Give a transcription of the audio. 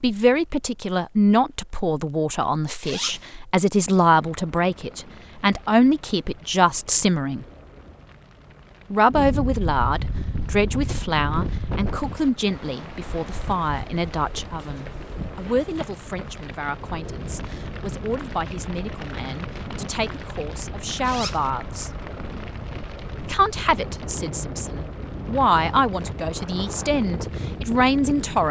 Be very particular not to pour the water on the fish, as it is liable to break it, and only keep it just simmering. Rub over with lard, dredge with flour, and cook them gently before the fire in a Dutch oven. A worthy little Frenchman of our acquaintance was ordered by his medical man to take a course of shower baths. "Can't have it," said Simpson. "Why, I want to go to the East End. It rains in torrents.